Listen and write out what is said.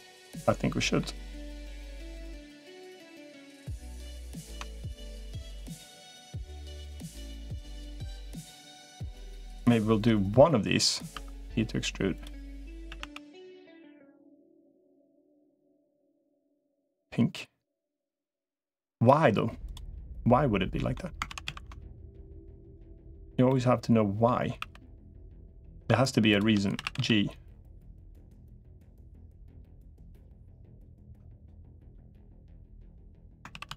I think we should. Maybe we'll do one of these. Heat to extrude. Pink. Why though? Why would it be like that? You always have to know why. There has to be a reason. G.